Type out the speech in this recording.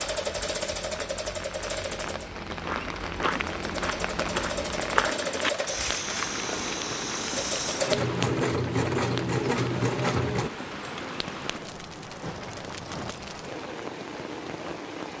(no speech)